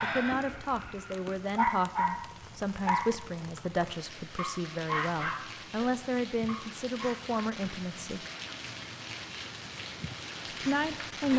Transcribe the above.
They could not have talked as they were then talking, sometimes whispering, as the Duchess could perceive very well, unless there had been considerable former intimacy. Tonight,